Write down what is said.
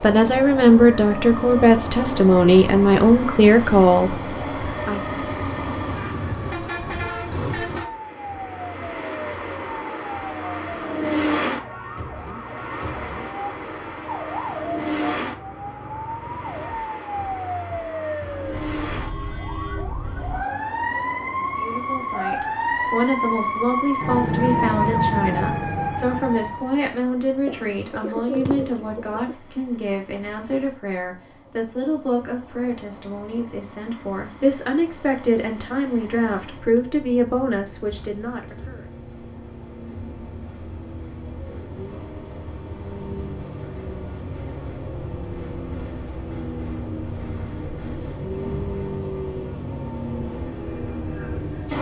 But as I remembered Dr. Corbett's testimony and my own clear call, beautiful sight, one of the most lovely spots to be found in China. So from this quiet mountain retreat, a monument of what God can give in answer to prayer, this little book of prayer testimonies is sent forth. This unexpected and timely draft proved to be a bonus which did not occur.